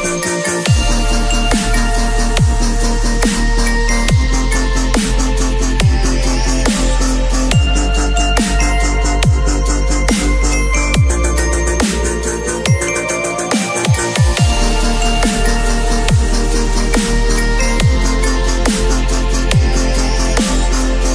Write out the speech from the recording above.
(no speech)